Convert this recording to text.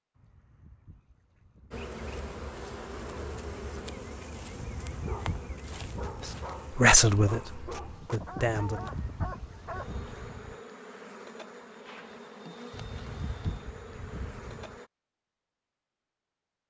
Wrestled with it. The damned little...